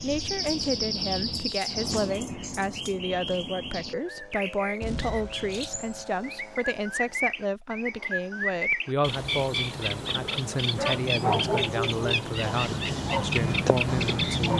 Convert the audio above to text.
Nature intended him to get his living, as do the other woodpeckers, by boring into old trees and stumps for the insects that live on the decaying wood. We all had falls into them. Atkinson and Teddy Evans going down the length of their hut and screaming poor movement to